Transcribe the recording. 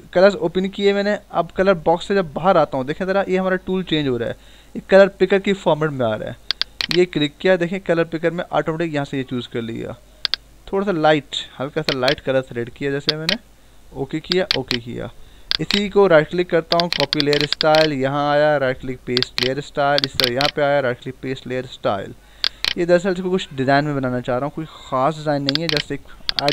Colours open किए मैंने। अब कलर बॉक्स से जब बाहर आता हूँ, देखें ज़रा, ये हमारा टूल चेंज हो रहा है, ये कलर पिकर की फॉर्मेट में आ रहा है। ये क्लिक किया, देखें कलर पिकर में ऑटोमेटिक यहाँ से ये चूज़ कर लिया। थोड़ा सा लाइट, हल्का सा लाइट कलर सेलेक्ट किया जैसे मैंने, ओके किया। इसी को राइट क्लिक करता हूँ, कॉपी लेयर स्टाइल, यहाँ आया, right click paste layer style, इस तरह यहाँ पे आया, right click paste layer style. ये दरअसल इसको कुछ डिज़ाइन में बनाना चाह रहा हूँ, कोई ख़ास डिज़ाइन नहीं है, जस्ट एक